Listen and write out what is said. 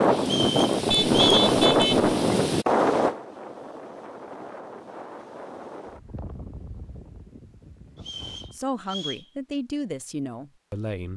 So hungry that they do this, you know. Elaine.